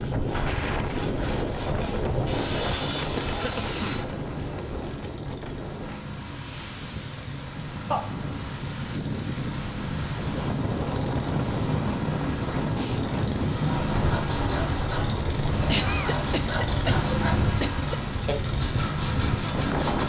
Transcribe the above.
(no speech)